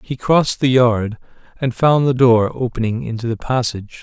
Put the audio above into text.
He crossed the yard and found the door opening into the passage.